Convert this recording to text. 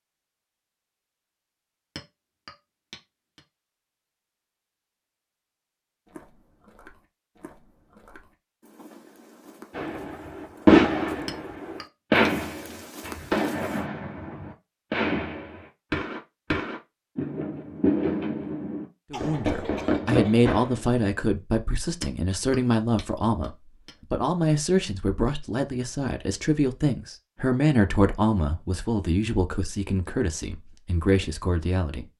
I had made all the fight I could by persisting in asserting my love for Alma, but all my assertions were brushed lightly aside as trivial things. Her manner toward Alma was full of the usual Kosekin courtesy and gracious cordiality.